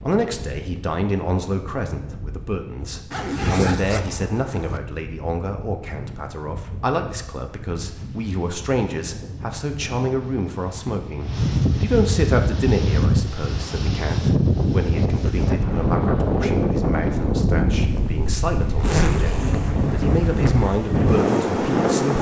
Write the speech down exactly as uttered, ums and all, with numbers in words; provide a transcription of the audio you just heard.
On the next day he dined in Onslow Crescent with the Burtons, and when there he said nothing about Lady Ongar or Count Pateroff. I like this club because we who are strangers have so charming a room for our smoking. "You don't sit after dinner here, I suppose?" said the Count, when he had completed an elaborate washing of his mouth and moustache. Being silent on the subject, that he made up his mind that Burton's were people so